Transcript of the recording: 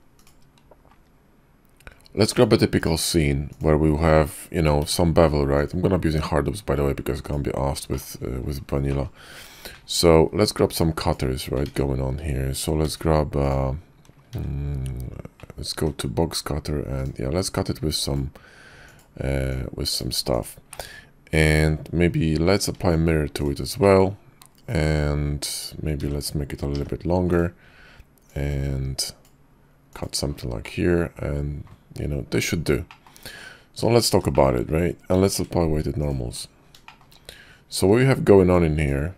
Let's grab a typical scene where we have, you know, some bevel, right? I'm gonna be using hardoops, by the way, because it can't be asked with vanilla. So let's grab some cutters, right, going on here. So let's grab, let's go to box cutter, and yeah, let's cut it with some stuff, and maybe let's apply a mirror to it as well, and maybe let's make it a little bit longer, and cut something like here, and you know, this should do. So let's talk about it, right? And let's apply weighted normals. So what we have going on in here